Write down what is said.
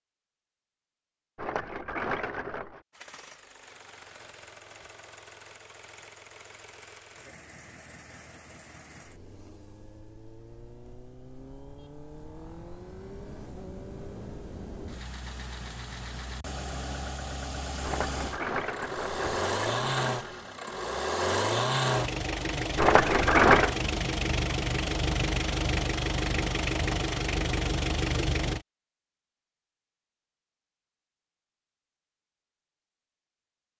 (no speech)